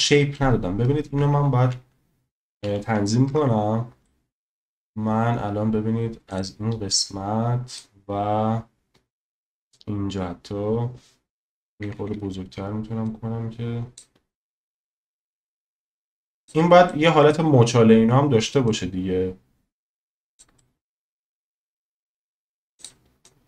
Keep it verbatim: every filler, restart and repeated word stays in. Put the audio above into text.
شیپ ندادم. ببینید اینو من باید تنظیم کنم. من الان ببینید از این قسمت و اینجا حتی این خود بزرگتر میتونم کنم که این باید یه حالت مچاله اینا هم داشته باشه دیگه.